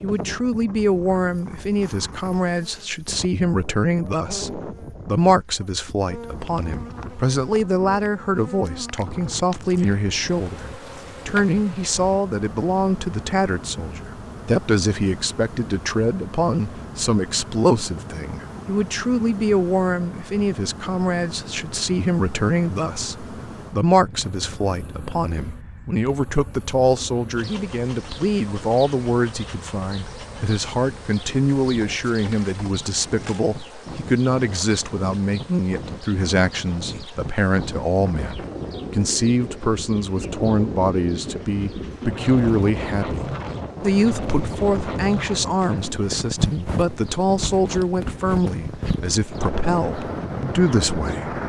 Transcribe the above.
He would truly be a worm if any of his comrades should see him returning thus, the marks of his flight upon him. Presently the latter heard a voice talking softly near his shoulder. Turning, he saw that it belonged to the tattered soldier. Stepped as if he expected to tread upon some explosive thing. He would truly be a worm if any of his comrades should see him returning thus, the marks of his flight upon him. When he overtook the tall soldier, he began to plead with all the words he could find, that his heart continually assuring him that he was despicable. He could not exist without making it, through his actions, apparent to all men. Conceived persons with torn bodies to be peculiarly happy. The youth put forth anxious arms to assist him, but the tall soldier went firmly, as if propelled. "Do this way,"